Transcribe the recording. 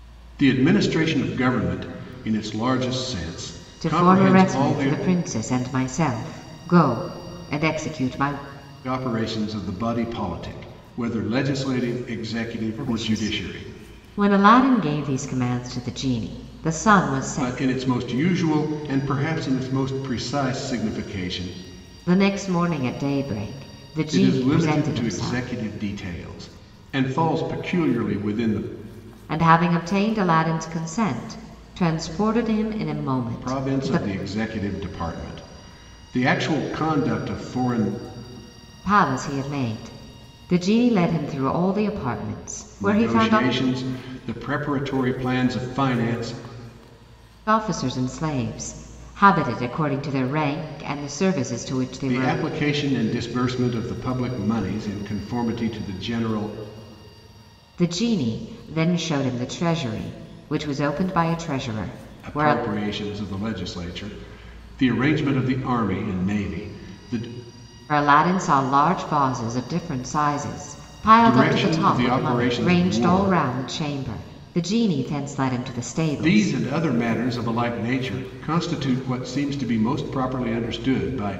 The administration of government, in its largest sense, to form a retinue for the princess and myself. Go and execute my operations of the body politic, whether legislative, executive, or judiciary. When Aladdin gave these commands to the genie, the sun was set. But in its most usual, and perhaps in its most precise signification, the next morning at daybreak, the genie presented himself. It is limited to executive details, and falls peculiarly within the... And having obtained Aladdin's consent, transported him in a moment. Province of the executive department. The actual conduct of foreign... palace he had made. The genie led him through all the apartments, where he found negotiations, the preparatory plans of finance, officers and slaves, habited according to their rank and the services to which they were. The application and disbursement of the public monies in conformity to the general... The genie then showed him the treasury, which was opened by a treasurer. Appropriations of the legislature, the arrangement of the army and navy, where Aladdin saw large vases of different sizes, piled up to the top of the money, ranged all round the chamber. The genie thence led him to the stables. These and other matters of a like nature constitute what seems to be most properly understood by